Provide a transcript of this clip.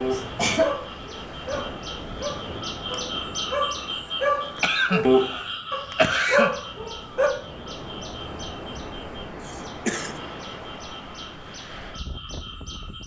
(no speech)